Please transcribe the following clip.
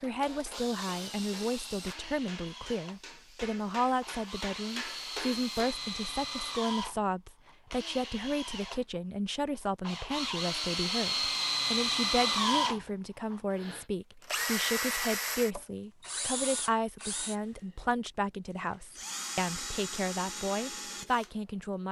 Her head was still high and her voice still determinedly clear, but in the hall outside the bedroom, Susan burst into such a storm of sobs that she had to hurry to the kitchen and shut herself in the pantry lest they be heard. And when she begged mutely for him to come forward and speak, he shook his head fiercely, covered his eyes with his hand, and plunged back into the house. "And take care of that boy. If I can't control my